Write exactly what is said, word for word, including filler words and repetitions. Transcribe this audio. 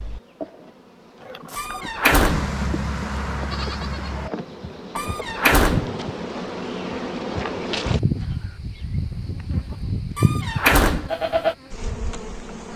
(no speech)